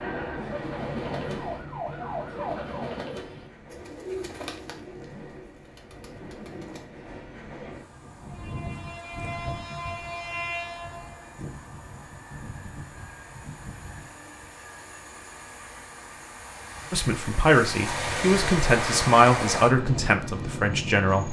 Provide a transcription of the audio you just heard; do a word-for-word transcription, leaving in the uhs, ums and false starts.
From piracy, he was content to smile his utter contempt of the French general.